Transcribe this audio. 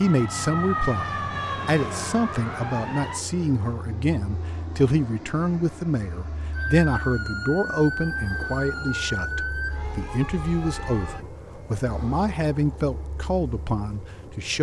He made some reply, added something about not seeing her again till he returned with the mayor. Then I heard the door open and quietly shut. The interview was over, without my having felt called upon to show